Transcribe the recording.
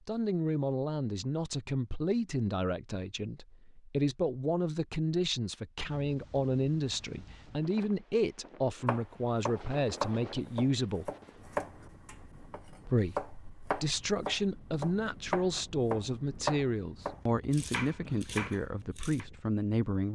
Standing room on land is not a complete indirect agent. It is but one of the conditions for carrying on an industry, and even it often requires repairs to make it usable. 3. Destruction of natural stores of materials. More insignificant figure of the priest from the neighboring